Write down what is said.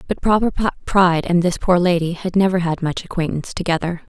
But proper pride and this poor lady had never had much acquaintance together.